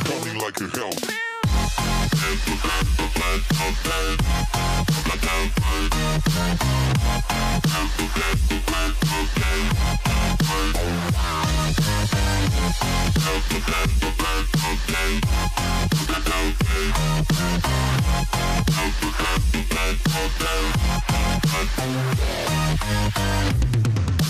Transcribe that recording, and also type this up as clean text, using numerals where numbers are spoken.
party like a hell.